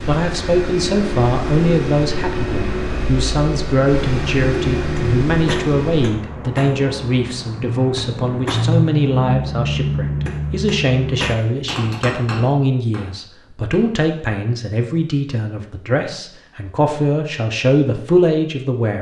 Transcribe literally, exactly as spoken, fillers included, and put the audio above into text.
I have spoken so far only of those happy men whose sons grow to maturity and who manage to evade the dangerous reefs of divorce upon which so many lives are shipwrecked. It is a shame to show that she is getting long in years, but all take pains that every detail of the dress and coiffure shall show the full age of the wearer.